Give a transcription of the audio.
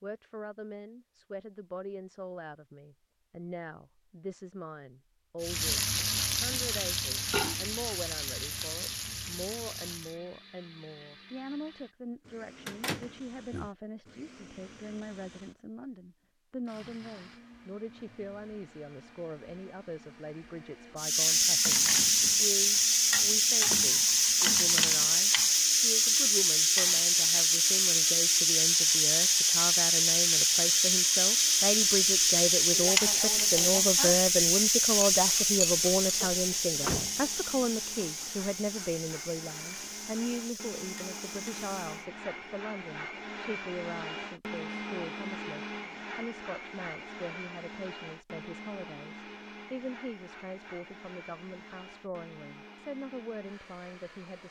worked for other men, sweated the body and soul out of me. And now, this is mine. All good. 100 acres, and more when I'm ready for it. More and more and more. The animal took the direction which he had been oftenest used to take during my residence in London, the Northern Road. Nor did she feel uneasy on the score of any others of Lady Bridget's bygone passions. We thank thee, this woman and I. She is a good woman for a man to have with him when he goes to the ends of the earth to carve out a name and a place for himself. Lady Bridget gave it with all the tricks and all the verve and whimsical audacity of a born Italian singer. As for Colin McKee, who had never been in the Blue Land, and knew little even of the British Isles except for London, chiefly around St. Paul's School, Hammersmith, and the Scotch manse where he had occasionally spent his holidays, even he was transported from the Government House drawing-room, said not a word implying that he had